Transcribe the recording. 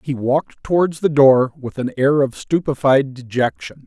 He walked towards the door with an air of stupefied dejection.